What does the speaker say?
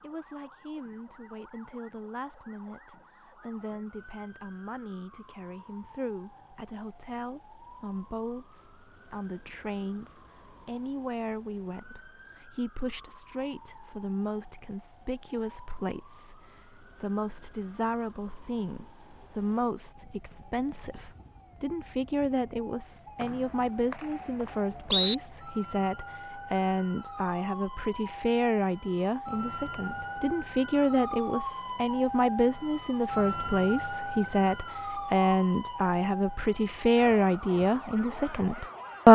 It was like him to wait until the last minute, and then depend on money to carry him through. At the hotel, on boats, on the trains, anywhere we went, he pushed straight for the most conspicuous place, the most desirable thing, the most expensive. "Didn't figure that it was any of my business in the first place," he said, "and I have a pretty fair idea in the second." "Didn't figure that it was any of my business in the first place," he said, "and I have a pretty fair idea in the second."